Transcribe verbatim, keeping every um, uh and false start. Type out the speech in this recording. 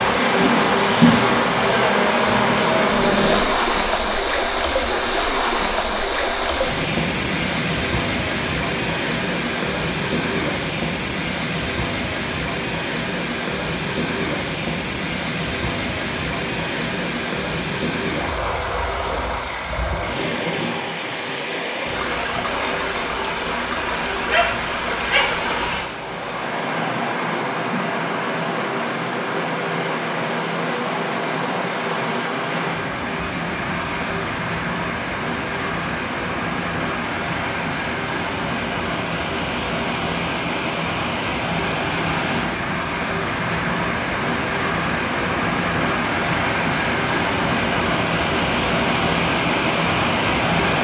(no speech)